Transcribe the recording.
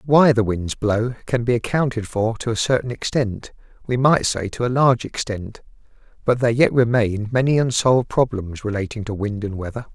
Why the winds blow can be accounted for to a certain extent, we might say to a large extent, but there yet remain many unsolved problems relating to wind and weather.